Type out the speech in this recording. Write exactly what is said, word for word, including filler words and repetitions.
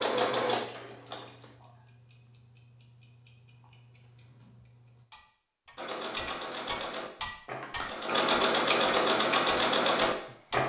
(no speech)